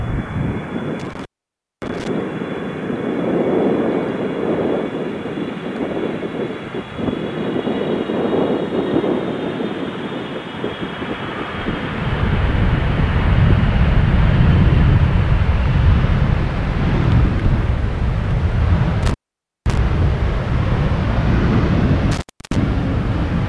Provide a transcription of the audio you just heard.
(no speech)